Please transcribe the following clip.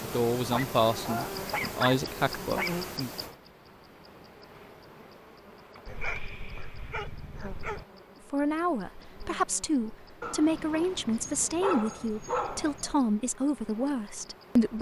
The door was unfastened. Isaac Hackworth. For an hour, perhaps 2, to make arrangements for staying with you till Tom is over the worst. And